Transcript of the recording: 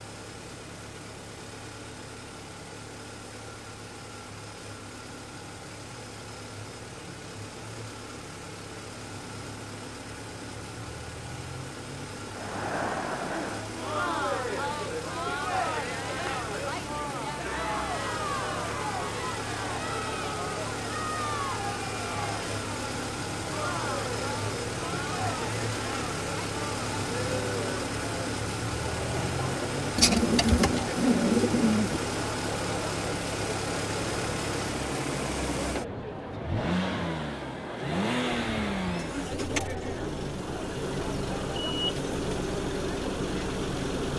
(no speech)